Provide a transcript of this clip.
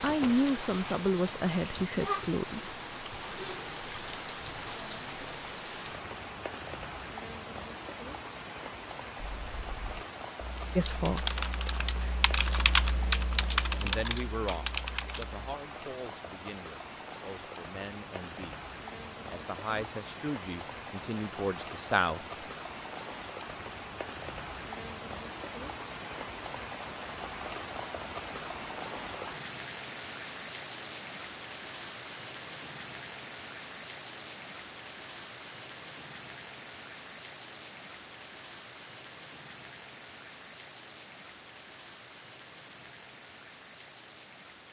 I knew some trouble was ahead, he said slowly. Yes, fog. And then we were off. It was a hard fall to begin with, both for men and beast, as the high sastrugi continued towards the south.